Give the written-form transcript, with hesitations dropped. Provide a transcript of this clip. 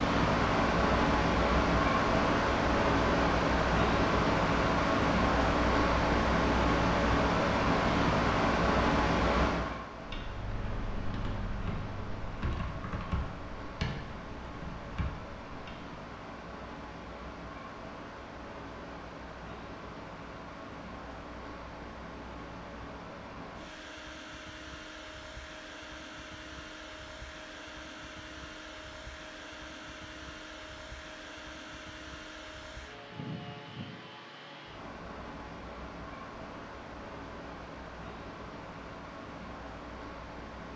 (no speech)